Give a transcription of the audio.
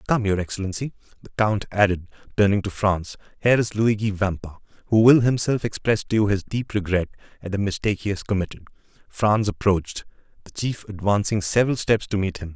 "Come, Your Excellency," the Count added, turning to Franz. "Here is Luigi Vampa, who will himself express to you his deep regret at the mistake he has committed." Franz approached, the chief advancing several steps to meet him.